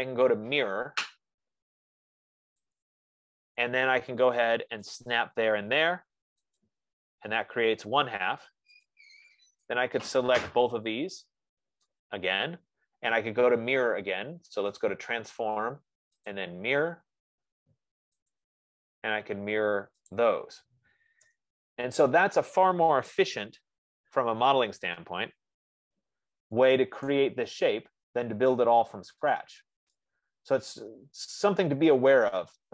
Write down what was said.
I can go to mirror. And then I can go ahead and snap there and there. And that creates 1/2. Then I could select both of these again. And I could go to mirror again. So let's go to transform and then mirror. And I can mirror those. And so that's a far more efficient, from a modeling standpoint, way to create this shape than to build it all from scratch. So it's something to be aware of.